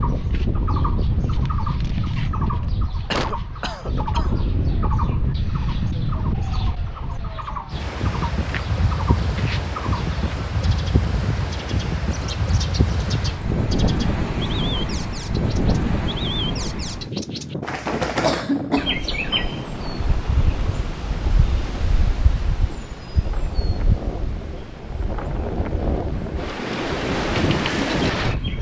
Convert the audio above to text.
(no speech)